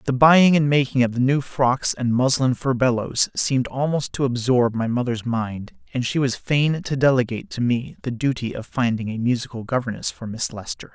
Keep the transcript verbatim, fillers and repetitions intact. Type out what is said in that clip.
The buying and making of the new frocks and muslin furbelows seemed almost to absorb my mother's mind, and she was fain to delegate to me the duty of finding a musical governess for Miss Lester.